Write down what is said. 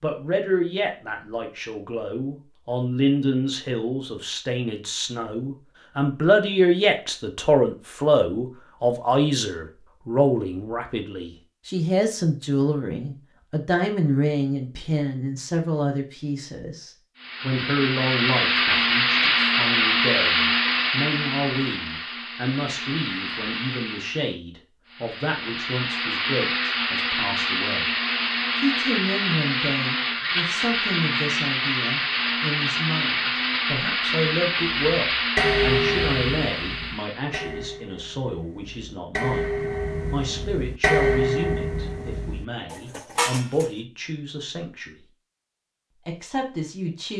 but redder yet that light shall glow on Linden's hills of stained snow, and bloodier yet the torrent flow of Iser rolling rapidly. She has some jewellery, a diamond ring and pin and several other pieces. When her long life has reached its final day, may now we, and must leave when even the shade of that which once was great has passed away. He came in one day with something of this idea in his mind. Perhaps I loved it well, and should I lay my ashes in a soil which is not mine, my spirit shall resume it, if we may, embodied choose a sanctuary. Except as you choose.